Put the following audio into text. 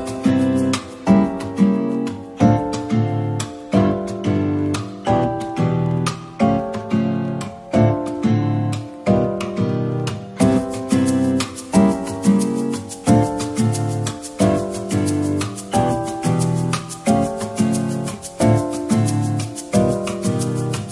(no speech)